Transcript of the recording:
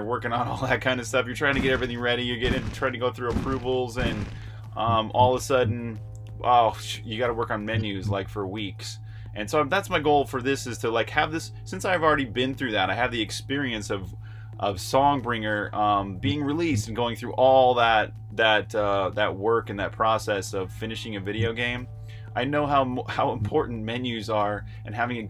working on all that kind of stuff. You're trying to get everything ready. You're trying to go through approvals, and all of a sudden, oh, you got to work on menus like for weeks. And so that's my goal for this, is to like have this, since I've already been through that, I have the experience of Songbringer being released and going through all that work and that process of finishing a video game. I know how important menus are, and having